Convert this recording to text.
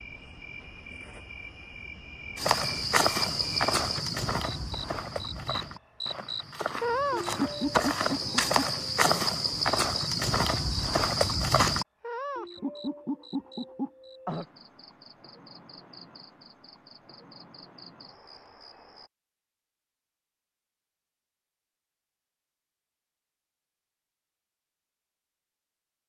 (no speech)